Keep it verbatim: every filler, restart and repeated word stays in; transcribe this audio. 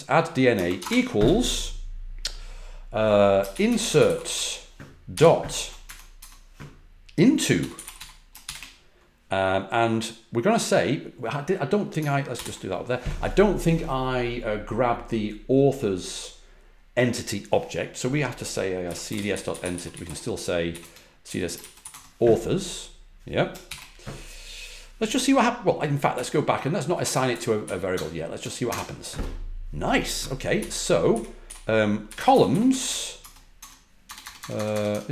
add D N A equals uh, insert dot into, um, and we're going to say, I, did, I don't think I, let's just do that up there. I don't think I uh, grabbed the author's entity object, so we have to say uh, cds.entity. We can still say cds authors. Yep. Let's just see what happens. Well, in fact, let's go back and let's not assign it to a, a variable yet. Let's just see what happens. Nice. Okay, so um, columns. Uh,